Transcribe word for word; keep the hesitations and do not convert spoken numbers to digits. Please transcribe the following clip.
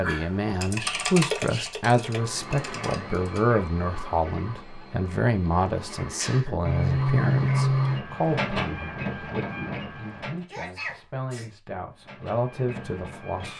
A man who was dressed as a respectable burgher of North Holland, and very modest and simple in his appearance, called upon him with the intention of dispelling his doubts relative to the philosophy